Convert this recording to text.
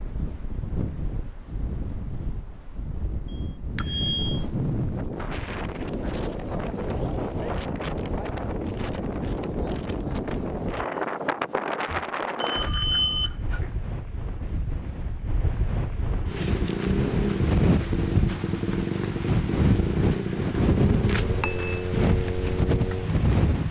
(no speech)